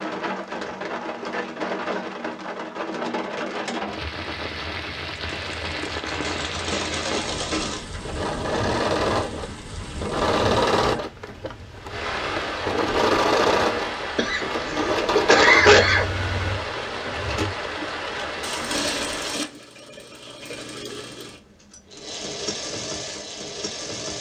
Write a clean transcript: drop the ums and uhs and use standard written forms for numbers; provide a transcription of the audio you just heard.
(no speech)